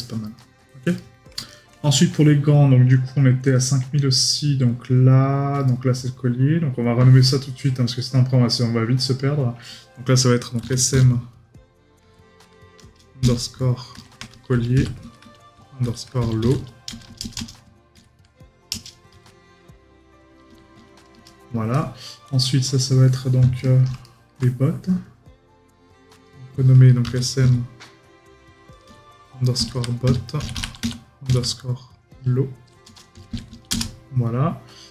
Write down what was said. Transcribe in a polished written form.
c'est pas mal. Ok. Ensuite, pour les gants, donc du coup, on était à 5000 aussi, donc là c'est le collier. Donc on va renommer ça tout de suite, hein, parce que c'est un point, on va vite se perdre. Donc là, ça va être donc SM underscore collier underscore low. Voilà. Ensuite, ça va être donc les bottes. On peut nommer donc SM underscore bot underscore low. Voilà.